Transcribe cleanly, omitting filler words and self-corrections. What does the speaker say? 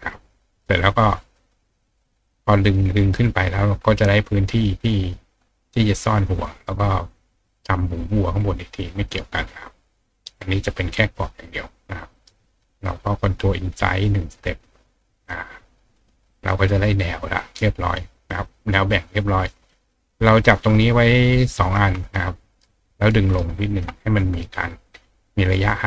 เสร็จแล้วก็พอดึงขึ้นไปแล้วก็จะได้พื้นที่ที่จะซ่อนหัวแล้วก็ทำหูวัวข้างบนอีกทีไม่เกี่ยวกันครับอันนี้จะเป็นแค่กรอบอย่างเดียวนะครับเราก็คอนโทรลอินไซต์1สเต็ปเราก็จะได้แนวละเรียบร้อยนะครับแนวแบ่งเรียบร้อยเราจับตรงนี้ไว้2 อันนะครับแล้วดึงลงนิดหนึ่งให้มันมีระยะ